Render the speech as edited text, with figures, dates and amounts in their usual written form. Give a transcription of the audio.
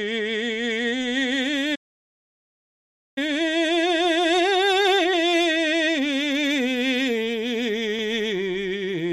(no speech)